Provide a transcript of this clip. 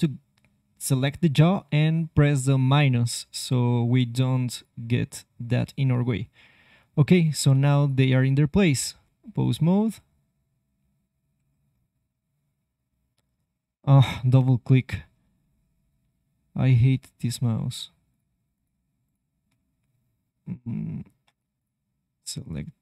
to select the jaw and press the minus so we don't get that in our way. Okay, so now they are in their place. Pose mode. Double click. I hate this mouse. Select